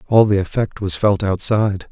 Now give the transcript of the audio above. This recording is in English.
All the effect was felt outside.